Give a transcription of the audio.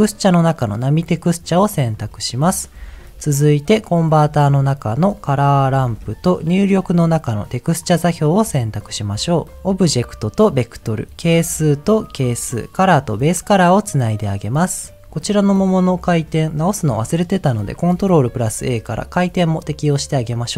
クスチャの中の波テクスチャを選択します。続いてコンバーターの中のカラーランプと入力の中のテクスチャ座標を選択しましょう。オブジェクトとベクトル、係数と係数、カラーとベースカラーをつないであげます。こちらの桃の回転直すの忘れてたのでコントロール+A から回転も適用してあげましょう。